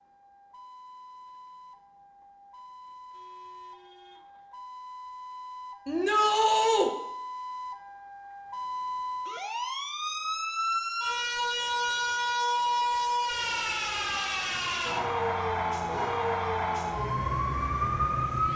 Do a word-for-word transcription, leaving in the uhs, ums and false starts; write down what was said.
No!